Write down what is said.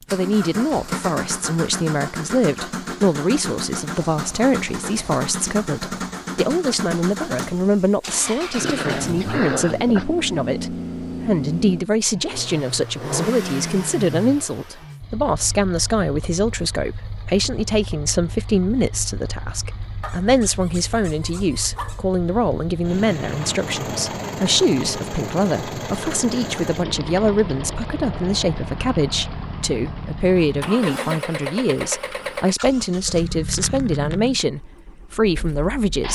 For they needed not the forests in which the Americans lived, nor the resources of the vast territories these forests covered. The oldest man in the borough can remember not the slightest difference in the appearance of any portion of it, and indeed the very suggestion of such a possibility is considered an insult. The boss scanned the sky with his ultrascope, patiently taking some 15 minutes to the task, and then swung his phone into use, calling the roll and giving the men their instructions. Her shoes, of pink leather, are fastened each with a bunch of yellow ribbons puckered up in the shape of a cabbage. A period of nearly 500 years, I spent in a state of suspended animation, free from the ravages